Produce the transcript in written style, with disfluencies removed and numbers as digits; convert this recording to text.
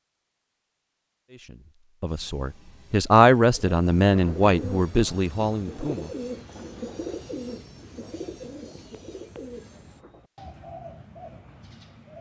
Of a sort. His eye rested on the men in white who were busily hauling the puma.